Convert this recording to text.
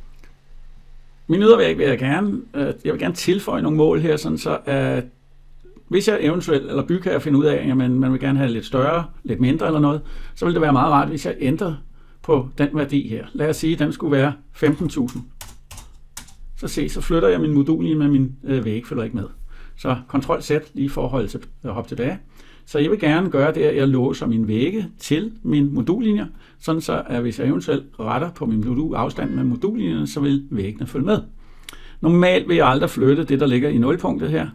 Mine ydervæg vil jeg gerne tilføje nogle mål her, sådan så at hvis jeg eventuelt, eller bygherre finder ud af, at man vil gerne have lidt større, lidt mindre eller noget, så vil det være meget rart, hvis jeg ændrer på den værdi her. Lad os sige, at den skulle være 15.000. Så flytter jeg min modul lige med min væg, følger ikke med. Så Ctrl-Z lige for at hoppe tilbage. Så jeg vil gerne gøre det, at jeg låser mine vægge til mine modullinjer, sådan så at hvis jeg eventuelt retter på min afstand med modullinjerne, så vil væggene følge med. Normalt vil jeg aldrig flytte det, der ligger i nulpunktet her.